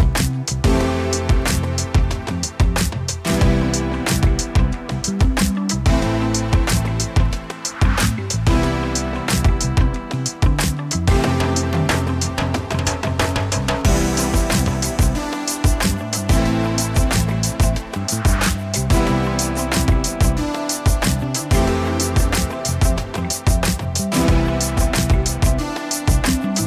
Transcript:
(no speech)